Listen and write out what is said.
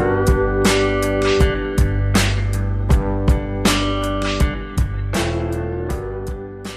(no speech)